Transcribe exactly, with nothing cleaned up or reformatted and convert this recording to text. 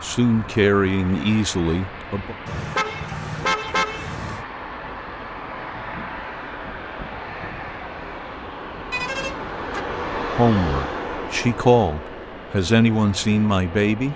soon carrying easily a homework. She called. Has anyone seen my baby?